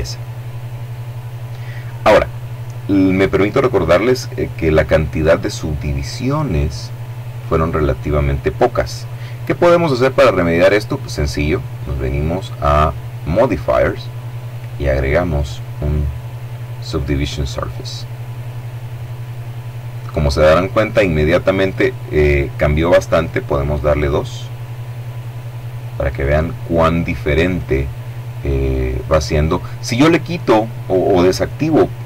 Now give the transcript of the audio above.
Ahora, me permito recordarles que la cantidad de subdivisiones fueron relativamente pocas. ¿Qué podemos hacer para remediar esto? Pues sencillo, nos venimos a Modifiers y agregamos un Subdivision Surface. Como se darán cuenta, inmediatamente cambió bastante. Podemos darle 2 para que vean cuán diferente va siendo. Si yo le quito o desactivo